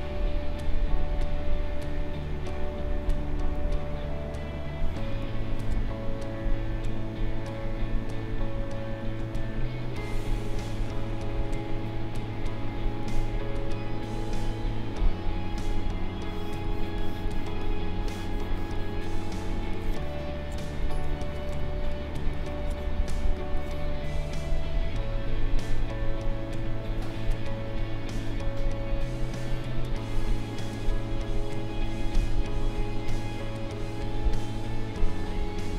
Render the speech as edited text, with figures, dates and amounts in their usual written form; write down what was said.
(no speech)